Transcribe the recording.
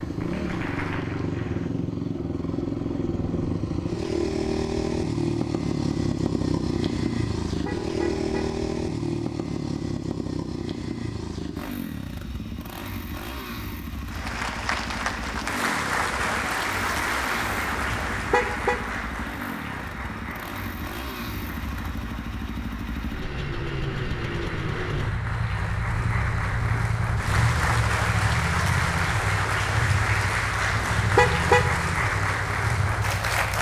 (no speech)